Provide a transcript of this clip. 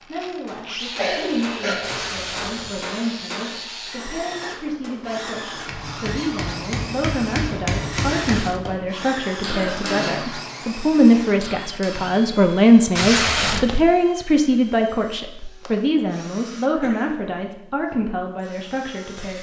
Nevertheless, despite the initial struggle for land titles, the pairings were preceded by push. For these animals, those hermaphrodites are compelled by their structure to pair together. For pulmoniferous gasteropods, or land snails, the pairing is preceded by courtship. For these animals, though hermaphrodites, are compelled by their structure to pair